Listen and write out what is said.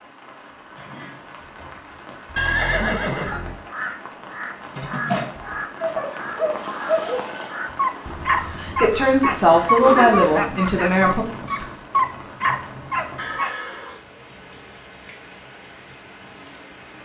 It turns itself little by little into the Mariposa.